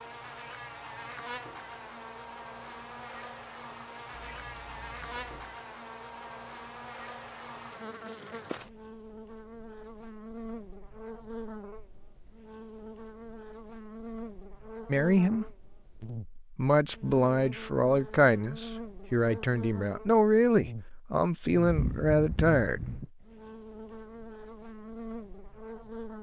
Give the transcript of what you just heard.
Marry him? Much obliged for all your kindness. Here I turned him round. No, really, I'm feeling rather tired.